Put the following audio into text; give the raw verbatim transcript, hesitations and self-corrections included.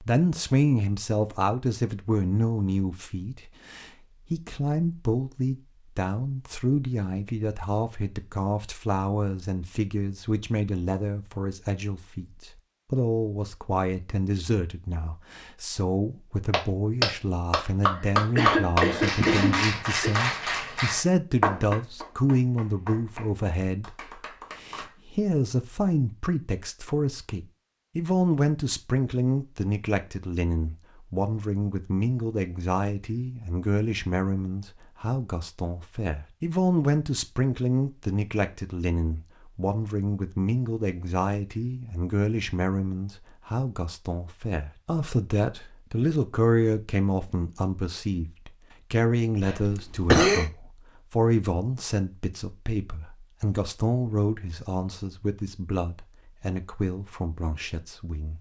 Then, swinging himself out as if it were no new feat, he climbed boldly down through the ivy that half hid the carved flowers and figures which made a ladder for his agile feet. But all was quiet and deserted now, so, with a boyish laugh and a daring glance at the dangerous descent, he said to the doves cooing on the roof overhead, "Here's a fine pretext for escape." Yvonne went to sprinkling the neglected linen, wondering with mingled anxiety and girlish merriment how Gaston fared. Yvonne went to sprinkling the neglected linen, wondering with mingled anxiety and girlish merriment how Gaston fared. After that, the little courier came often unperceived, carrying letters to and fro, for Yvonne sent bits of paper, and Gaston wrote his answers with his blood and a quill from Blanchette's wing.